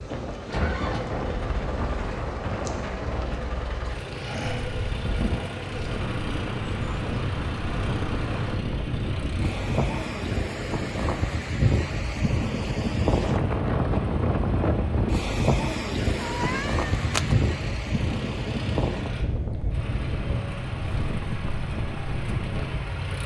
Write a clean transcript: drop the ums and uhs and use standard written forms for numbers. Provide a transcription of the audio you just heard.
(no speech)